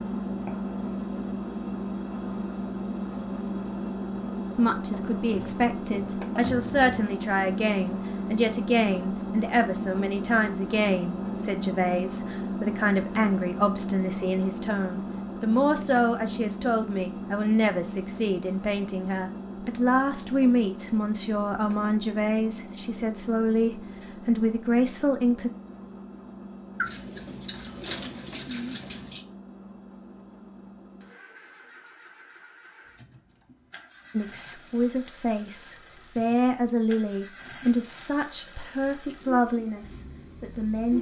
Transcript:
Much as could be expected. I shall certainly try again, and yet again, and ever so many times again," said Gervase, with a kind of angry obstinacy in his tone. "The more so as she has told me I will never succeed in painting her." "At last we meet, Monsieur Armand Gervase," she said slowly, and with a graceful an exquisite face, fair as a lily, and of such perfect loveliness that the men